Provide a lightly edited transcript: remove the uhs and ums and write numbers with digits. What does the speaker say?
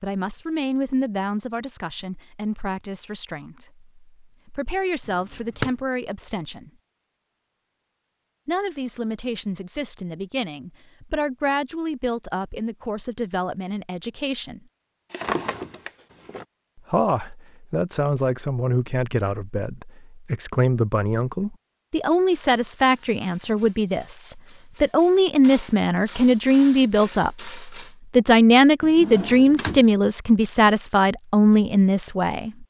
but I must remain within the bounds of our discussion and practice restraint. Prepare yourselves for the temporary abstention. None of these limitations exist in the beginning, but are gradually built up in the course of development and education. "Ha! That sounds like someone who can't get out of bed," exclaimed the bunny uncle. The only satisfactory answer would be this, that only in this manner can a dream be built up. That dynamically the dream stimulus can be satisfied only in this way.